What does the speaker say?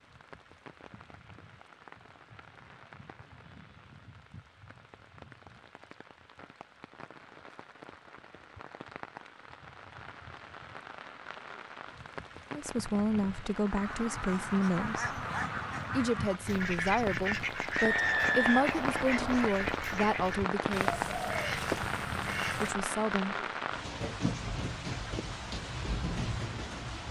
This was well enough to go back to his place in the mills. Egypt had seemed desirable, but if Margaret was going to New York, that altered the case, which was seldom.